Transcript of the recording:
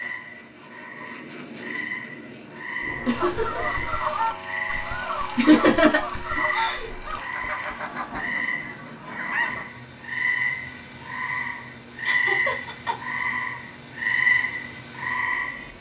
(no speech)